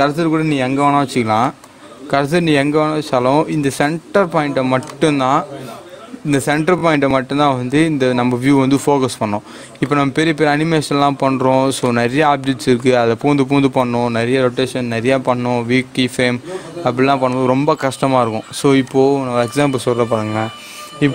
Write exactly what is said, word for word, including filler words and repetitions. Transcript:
Cursor கூட நீ எங்கே வேணால் வச்சுக்கலாம். கர்சர் நீ எங்கே வேணால் வச்சாலும் இந்த சென்டர் பாயிண்ட்டை மட்டும்தான் இந்த சென்டர் பாயிண்ட்டை மட்டும்தான் வந்து இந்த நம்ம வியூ வந்து ஃபோக்கஸ் பண்ணோம். இப்போ நம்ம பெரிய பெரிய அனிமேஷன்லாம் பண்ணுறோம். ஸோ நிறைய ஆப்ஜெக்ட்ஸ் இருக்குது, அதை பூந்து பூந்து பண்ணோம், நிறைய ரொட்டேஷன் நிறையா பண்ணோம், வீக் கீ ஃப்ரேம் அப்படிலாம் பண்ணும்போது ரொம்ப கஷ்டமாக இருக்கும். ஸோ இப்போது நான் எக்ஸாம்பிள் சொல்கிற பாருங்களேன்.